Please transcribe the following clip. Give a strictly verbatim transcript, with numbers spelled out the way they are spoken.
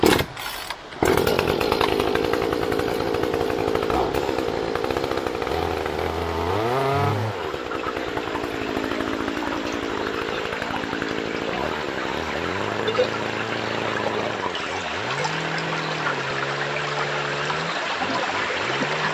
(no speech)